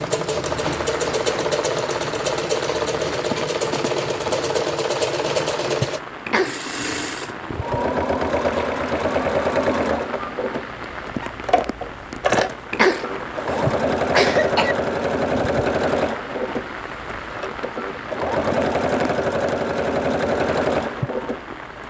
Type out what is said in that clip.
(no speech)